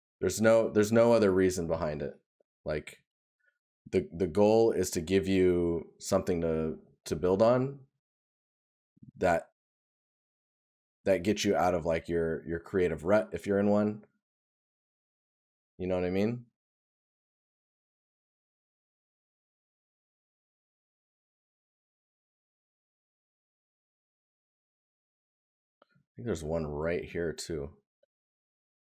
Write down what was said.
There's no other reason behind it. Like the goal is to give you something to build on that gets you out of like your creative rut if you're in one. You know what I mean? I think there's one right here too.